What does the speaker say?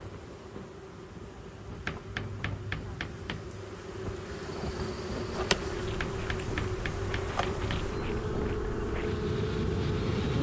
(no speech)